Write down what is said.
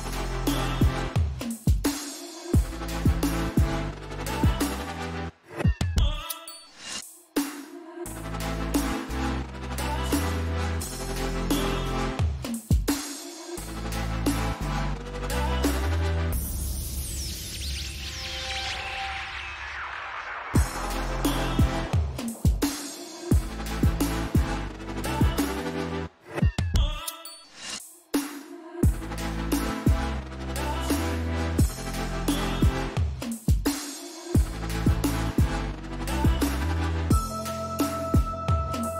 (no speech)